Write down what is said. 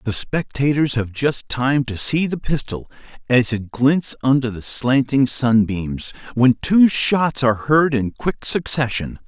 The spectators have just time to see the pistol as it glints under the slanting sunbeams, when 2 shots are heard in quick succession.